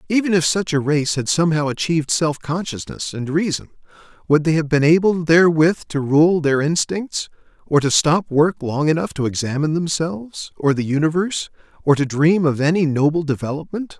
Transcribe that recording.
Even if such a race had somehow achieved self-consciousness and reason, would they have been able therewith to rule their instincts, or to stop work long enough to examine themselves, or the universe, or to dream of any noble development?